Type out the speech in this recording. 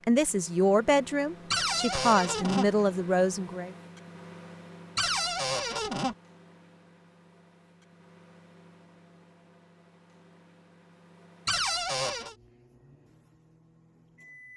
And this is your bedroom? She paused in the middle of the rose and gray.